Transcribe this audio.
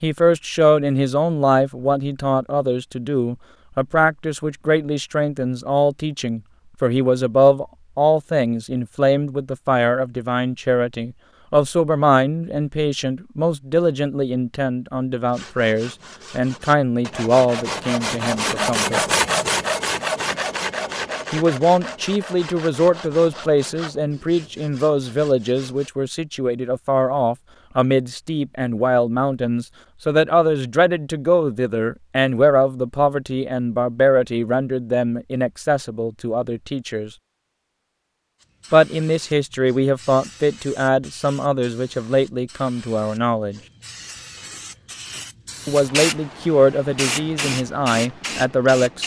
He first showed in his own life what he taught others to do, a practice which greatly strengthens all teaching, for he was above all things inflamed with the fire of divine charity, of sober mind and patient, most diligently intent on devout prayers, and kindly to all that came to him for comfort. He was wont chiefly to resort to those places and preach in those villages which were situated afar off, amid steep and wild mountains, so that others dreaded to go thither, and whereof the poverty and barbarity rendered them inaccessible to other teachers. But in this history we have thought fit to add some others which have lately come to our knowledge. He was lately cured of a disease in his eye at the relics